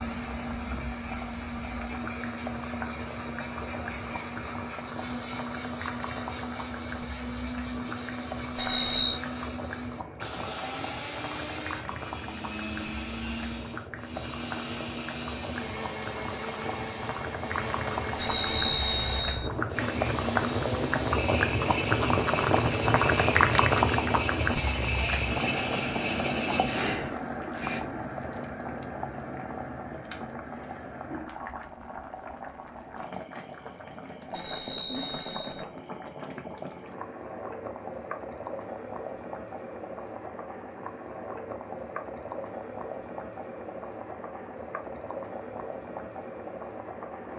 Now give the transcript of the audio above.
(no speech)